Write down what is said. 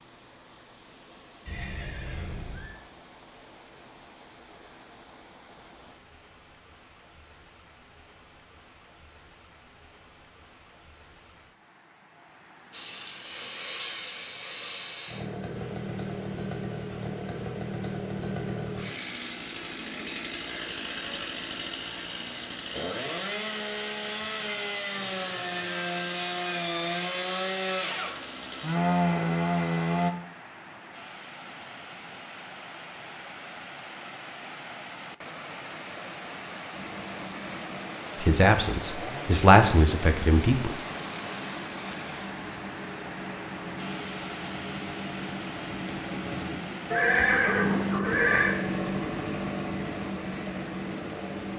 His absence, this last news affected him deeply.